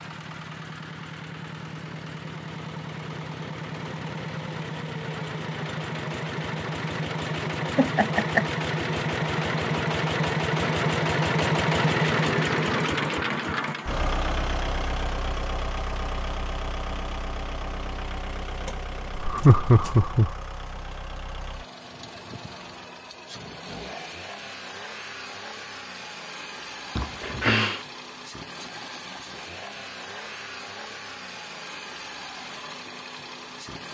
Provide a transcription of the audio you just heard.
(no speech)